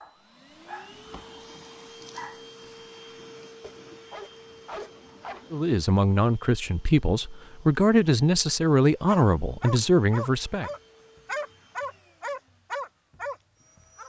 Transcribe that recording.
Is, among non-Christian peoples, regarded as necessarily honorable and deserving of respect.